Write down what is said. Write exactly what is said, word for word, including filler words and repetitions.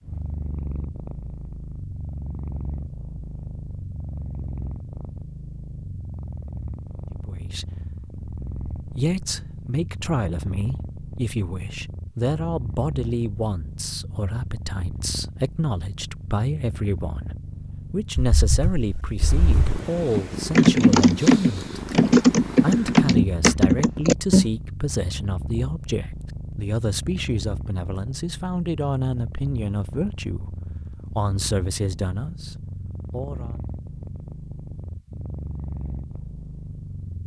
Yet make trial of me, if you wish. There are bodily wants or appetites acknowledged by everyone, which necessarily precede all sensual enjoyment, and carry us directly to seek possession of the object. The other species of benevolence is founded on an opinion of virtue, on services done us, or on